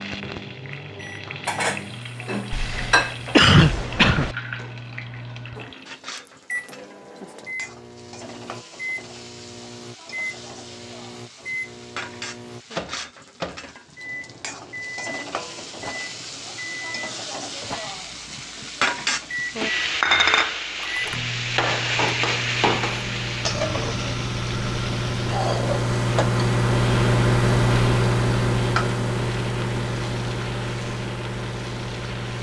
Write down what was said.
(no speech)